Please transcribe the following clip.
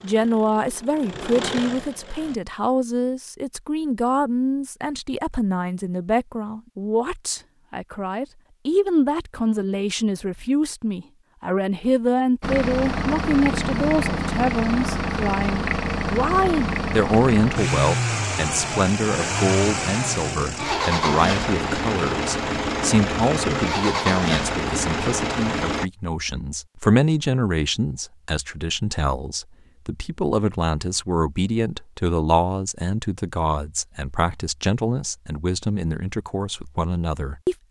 Genoa is very pretty with its painted houses, its green gardens, and the Apennines in the background." "What?" I cried. "Even that consolation is refused me." I ran hither and thither, knocking at the doors of taverns, crying, "Wine!" Their oriental wealth and splendor of gold and silver and variety of colors seemed also to be at variance with the simplicity of Greek notions. For many generations, as tradition tells, the people of Atlantis were obedient to the laws and to the gods, and practiced gentleness and wisdom in their intercourse with one another.